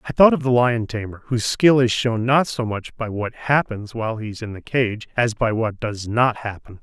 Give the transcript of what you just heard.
I thought of the lion tamer, whose skill is shown not so much by what happens while he's in the cage as by what does not happen.